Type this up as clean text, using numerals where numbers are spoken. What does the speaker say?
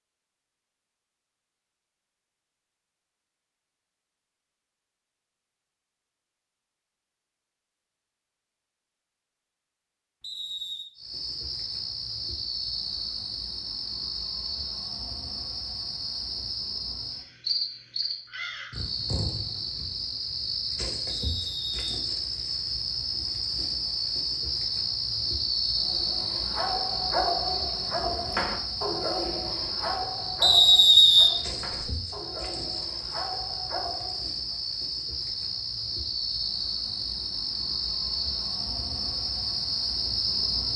(no speech)